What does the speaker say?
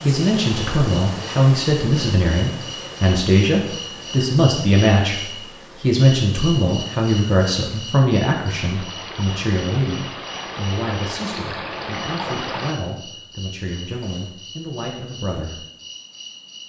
He's mentioned to Cornwall how he said to Mrs. Veneering, "Anastasia, this must be a match." He has mentioned to Twimball how he regards Sophronia Akershem, the material lady, in the light of a sister, and Alfred Weddell, the material gentleman, in the light of a brother.